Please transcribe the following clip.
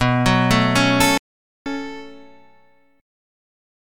(no speech)